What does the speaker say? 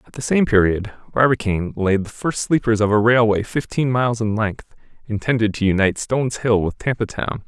At the same period, Barbicane laid the first sleepers of a railway 15 miles in length, intended to unite Stones Hill with Tampa Town.